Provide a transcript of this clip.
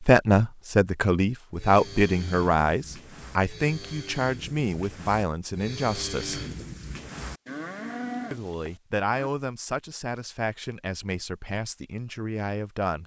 "Fetnah," said the caliph, without bidding her rise, "I think you charge me with violence and injustice, that I owe them such a satisfaction as may surpass the injury I have done.